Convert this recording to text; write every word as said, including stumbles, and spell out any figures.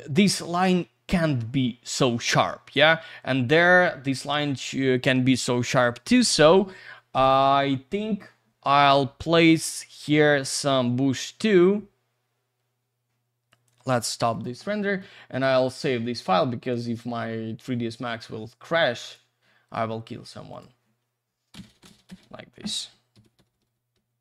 this line can't be so sharp, yeah? And there, this line can be so sharp too, so I think I'll place here some bush too. Let's stop this render, and I'll save this file, because if my three D S Max will crash, I will kill someone. Like this.